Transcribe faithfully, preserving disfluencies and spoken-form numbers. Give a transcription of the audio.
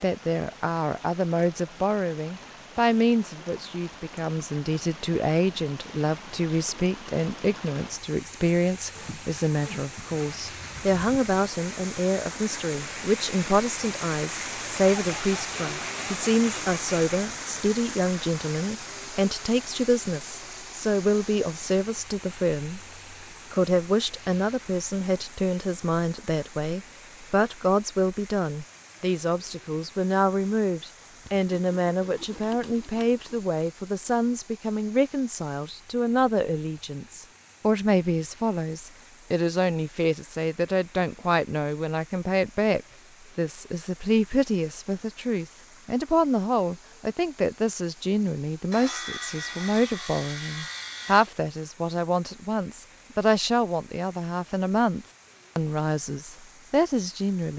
that there are other modes of borrowing, by means of which youth becomes indebted to age, and love to respect, and ignorance to experience, is a matter of course. There hung about him an air of mystery, which in Protestant eyes savoured of priestcraft. He seems a sober, steady young gentleman, and takes to business, so will be of service to the firm. Could have wished another person had turned his mind that way, but God's will be done. These obstacles were now removed, and in a manner which apparently paved the way for the son's becoming reconciled to another allegiance. Or it may be as follows: "It is only fair to say that I don't quite know when I can pay it back." This is a plea piteous for the truth, and upon the whole I think that this is generally the most successful mode of borrowing. Half that is what I want at once, but I shall want the other half in a month. One rises. That is generally